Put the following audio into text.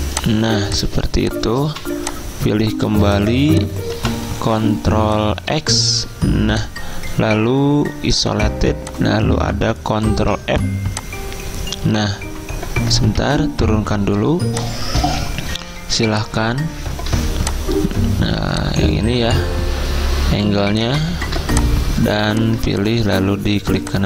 Nah, seperti itu. Pilih kembali, Ctrl X. Nah, lalu isolated, lalu ada Ctrl F. Nah, sebentar, turunkan dulu. Silahkan. Nah, yang ini ya, angle-nya, dan pilih lalu diklik kanan.